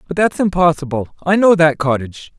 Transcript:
But that's impossible. I know that cottage.